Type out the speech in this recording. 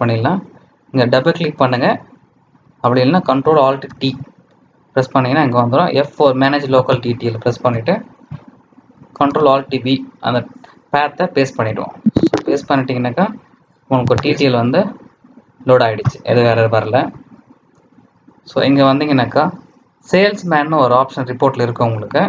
பண்ணிடலாம். இங்கே double click பண்ணுங்கள். அப்படி இல்லைன்னா Ctrl+Alt+T ப்ரெஸ் பண்ணிங்கன்னா இங்கே வந்துடும். F4 manage local DDL press பண்ணிவிட்டு Ctrl+Alt+V அந்த பேத்தை பேஸ்ட் பண்ணிவிடுவோம். பேஸ்ட் பண்ணிட்டீங்கன்னாக்கா உங்களுக்கு டிடிஎல் வந்து லோட் ஆகிடுச்சு, எது வேறு வரல. ஸோ இங்கே வந்தீங்கன்னாக்கா சேல்ஸ்மேன்னு ஒரு ஆப்ஷன் ரிப்போர்ட்டில் இருக்குது உங்களுக்கு.